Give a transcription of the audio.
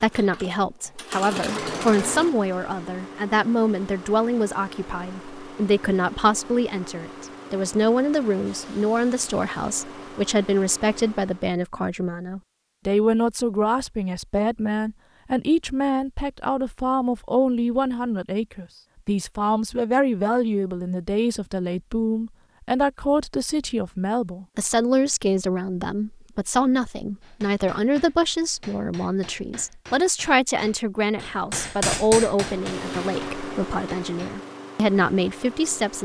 That could not be helped, however, for in some way or other, at that moment their dwelling was occupied, and they could not possibly enter it. There was no one in the rooms, nor in the storehouse, which had been respected by the band of Quadramano. They were not so grasping as Batman, and each man pegged out a farm of only 100 acres. These farms were very valuable in the days of the late boom, and are called the city of Melbourne. The settlers gazed around them, but saw nothing, neither under the bushes nor among the trees. "Let us try to enter Granite House by the old opening at the lake," replied the engineer. They had not made 50 steps